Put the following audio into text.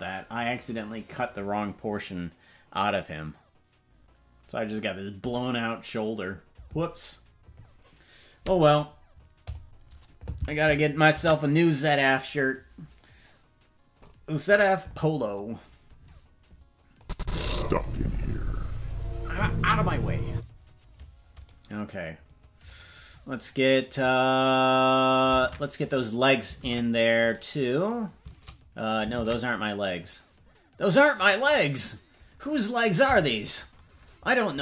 that. I accidentally cut the wrong portion out of him. So I just got this blown out shoulder. Whoops. Oh well. I gotta get myself a new ZF shirt. ZF Polo. Stuck in here. Out of my way. Okay. Let's get those legs in there too. No, those aren't my legs. Those aren't my legs! Whose legs are these? I don't know.